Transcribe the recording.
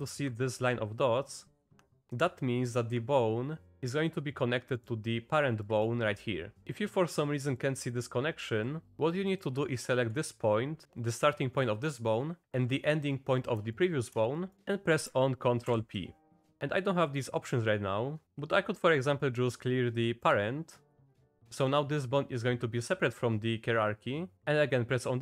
to see this line of dots, that means that the bone is going to be connected to the parent bone right here. If you for some reason can't see this connection, what you need to do is select this point, the starting point of this bone, and the ending point of the previous bone, and press on Ctrl P. And I don't have these options right now, but I could for example just clear the parent. So now this bone is going to be separate from the hierarchy, and again press on